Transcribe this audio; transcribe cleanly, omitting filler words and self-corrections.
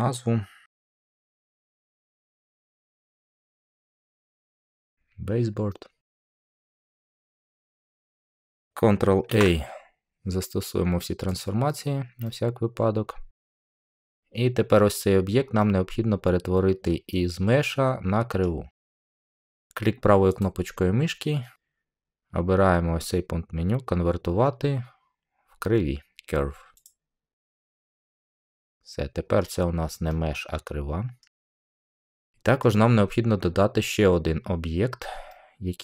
назву. Baseboard. Ctrl-A. Застосуємо всі трансформації на всяк випадок. І тепер ось цей об'єкт нам необхідно перетворити із меша на криву. Клік правою кнопочкою мишки. Обираємо ось цей пункт меню «Конвертувати в криві» Curve. Все, тепер це у нас не меш, а крива. Також нам необхідно додати ще один об'єкт, який